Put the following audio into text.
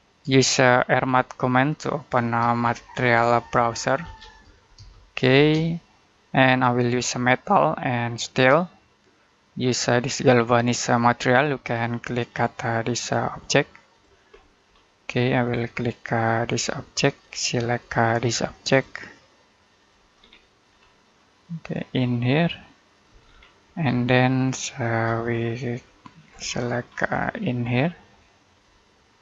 use RMAT command to open a material browser. Okay, and I will use metal and steel. Use this galvanized material. You can click at this object. Okay, I will click this object, select this object. Okay, in here, and then we select in here.